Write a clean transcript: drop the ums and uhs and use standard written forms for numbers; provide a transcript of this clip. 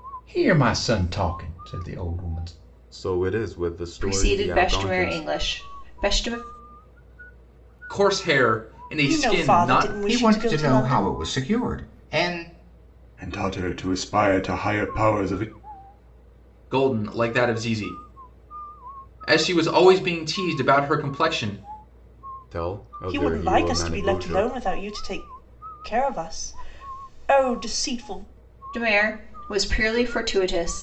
Hear my son talking, said the old woman. So it is with the story. Preceded Beshtamir English. Beshtamir. Coarse hair and a skin not. He wanted to know how it was secured, and taught her to aspire to higher powers of it. Golden, like that of Zizi. As she was always being teased about her complexion. He wouldn't like us to be left alone without you to take care of us. Oh, deceitful. Demare was purely fortuitous.